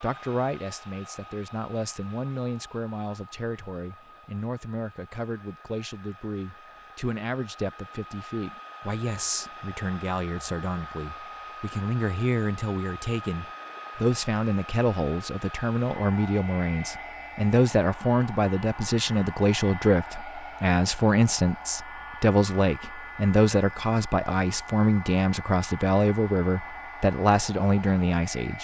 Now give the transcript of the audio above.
Dr. Wright estimates that there is not less than 1 million square miles of territory in North America covered with glacial debris to an average depth of 50 feet. "Why, yes," returned Galliard sardonically. "We can linger here until we are taken." Those found in the kettle holes of the terminal or medial moraines, and those that are formed by the deposition of the glacial drift, as, for instance, Devil's Lake, and those that are caused by ice forming dams across the valley of a river that lasted only during the Ice Age.